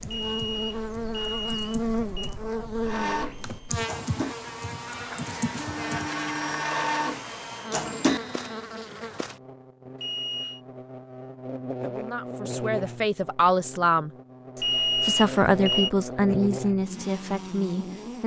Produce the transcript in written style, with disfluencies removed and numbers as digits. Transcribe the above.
Forswear the faith of Al-Islam. To suffer other people's uneasiness to affect me.